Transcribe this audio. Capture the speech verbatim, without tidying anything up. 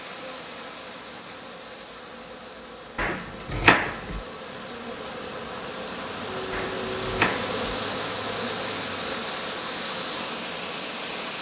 (no speech)